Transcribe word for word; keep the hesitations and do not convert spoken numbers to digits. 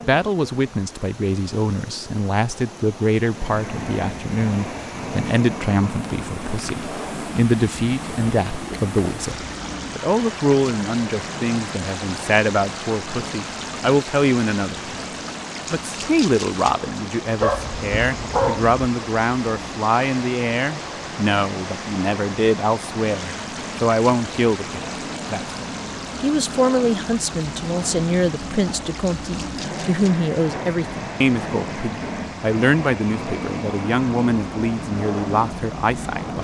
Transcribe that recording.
The battle was witnessed by Gracie's owners and lasted the greater part of the afternoon and ended triumphantly for Pussy, in the defeat and death of the weasel. But all the cruel and unjust things that have been said about poor Pussy, I will tell you in another. But say, little Robin, did you ever scare to grub on the ground or fly in the air? No, but you never did, I'll swear. So I won't kill the cat, that's all. He was formerly huntsman to Monseigneur the Prince de Conti, to whom he owes everything. My name is called Piggy. I learned by the newspaper that a young woman at Leeds nearly lost her eyesight